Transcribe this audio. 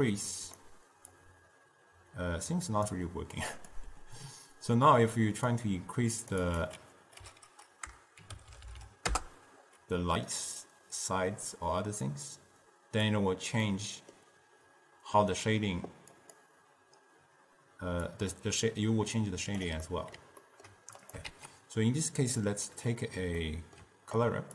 freeze. Things not really working. So now if you're trying to increase the light sides or other things, then it will change how the shading, you will change the shading as well. Okay. So in this case, let's take a color wrap.